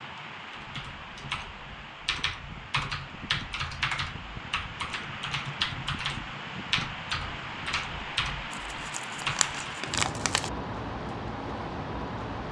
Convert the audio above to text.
(no speech)